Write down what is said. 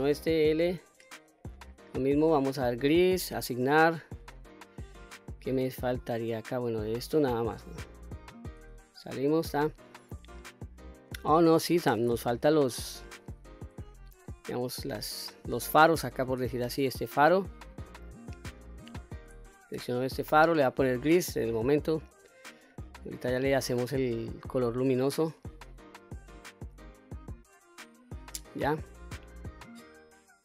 Este L, lo mismo, vamos a dar gris, asignar. ¿Qué me faltaría acá? Bueno, de esto nada más, ¿no? Salimos, ¿está? Oh no, sí, nos falta los, digamos, los faros acá, por decir así. Este faro, selecciono este faro, le voy a poner gris en el momento. Ahorita ya le hacemos el color luminoso. Ya.